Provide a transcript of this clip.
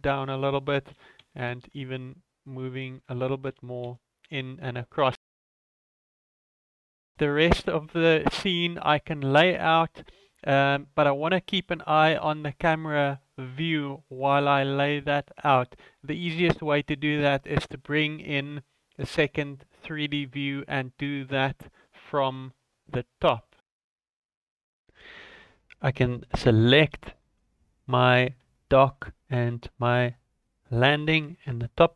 down a little bit and even moving a little bit more in and across. The rest of the scene I can lay out, but I want to keep an eye on the camera view while I lay that out. The easiest way to do that is to bring in a second 3D view and do that from the top. I can select my dock and my landing in the top